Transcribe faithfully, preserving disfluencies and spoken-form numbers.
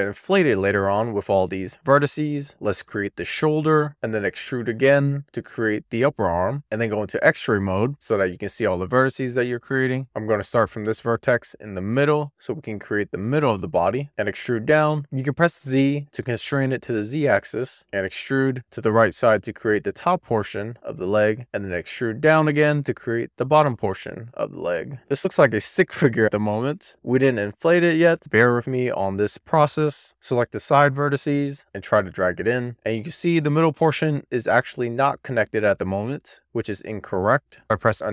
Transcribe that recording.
inflate it later on with all these vertices. Let's create the shoulder and then extrude again to create the upper arm, and then go into X-ray mode so that you can see all the vertices that you're creating. I'm going to start from this vertex in the middle so we can create the middle of the body and extrude down. You can press Z to constrain it to the Z axis and extrude to the right side to create the top portion of the leg, and then extrude down again to create the bottom portion of the leg. This looks like a stick figure at the moment. We didn't inflate it yet. Bear with me on this process. Select the side vertices and try to drag it in, and you can see the middle portion is actually not connected at the moment, which is incorrect. I press